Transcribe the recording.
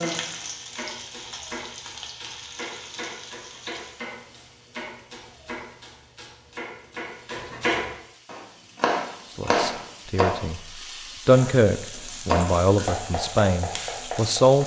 Dunkirk, won by Oliver from Spain, was sold